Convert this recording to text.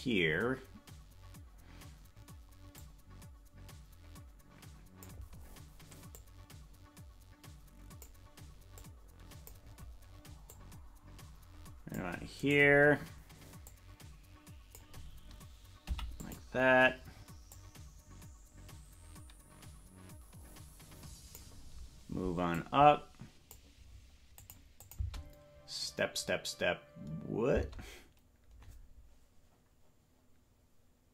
here. Right here. Like that. Move on up. Step, step, step. What?